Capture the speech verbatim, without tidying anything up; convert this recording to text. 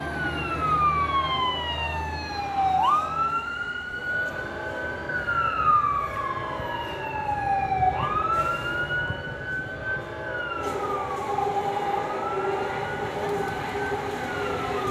(no speech)